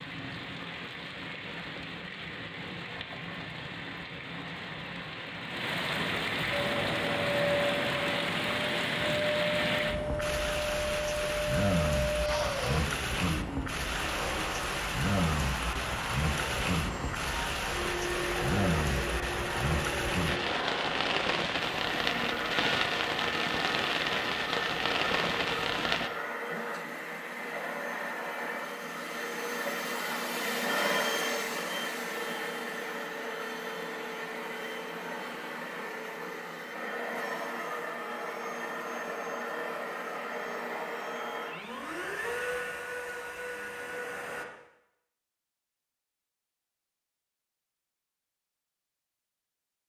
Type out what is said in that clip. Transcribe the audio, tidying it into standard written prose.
(no speech)